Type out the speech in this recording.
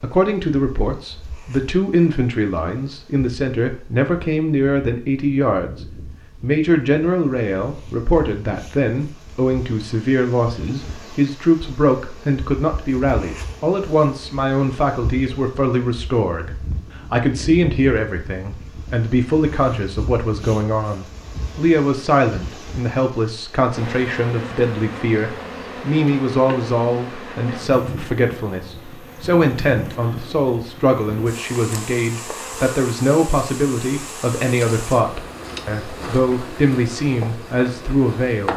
According to the reports, the two infantry lines in the center never came nearer than 80 yards. Major General Real reported that then, owing to severe losses, his troops broke and could not be rallied. All at once my own faculties were fully restored. I could see and hear everything, and be fully conscious of what was going on. Leah was silent in the helpless concentration of deadly fear. Mimi was all resolve and self-forgetfulness, so intent on the sole struggle in which she was engaged that there was no possibility of any other thought, though dimly seen as through a veil.